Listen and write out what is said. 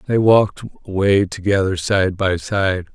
They walked away together side by side.